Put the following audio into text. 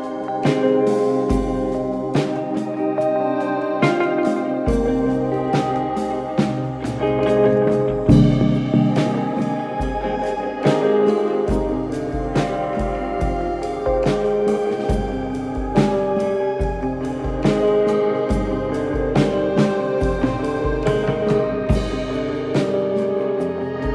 (no speech)